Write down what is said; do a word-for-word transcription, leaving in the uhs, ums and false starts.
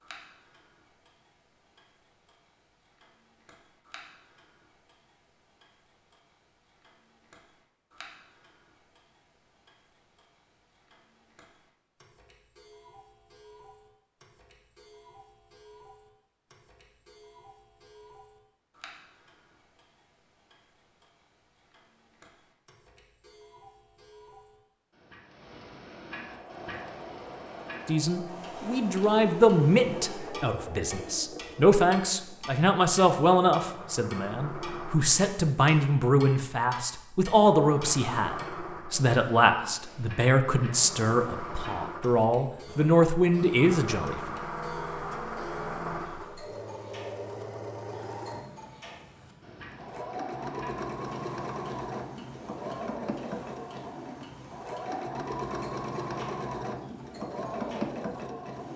Season, we drive the mint out of business. No thanks, I can help myself well enough, said the man, who set to binding Bruin fast with all the ropes he had, so that at last the bear couldn't stir a paw. After all, the north wind is a jolly thing.